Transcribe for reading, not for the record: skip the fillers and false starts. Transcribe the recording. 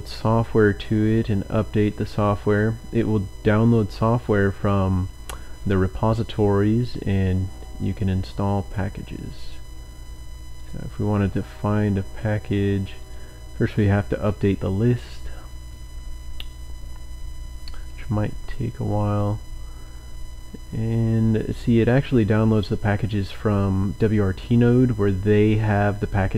software to it and update the software. It will download software from the repositories and you can install packages. So if we wanted to find a package, first we have to update the list, which might take a while. And see, it actually downloads the packages from WRT Node, where they have the package